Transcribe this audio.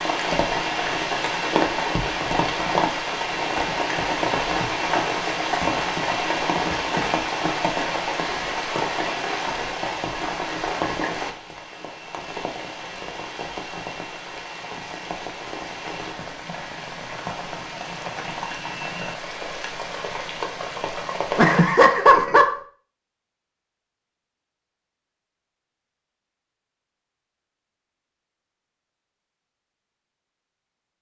(no speech)